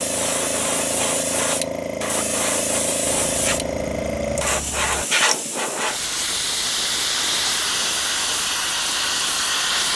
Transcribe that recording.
(no speech)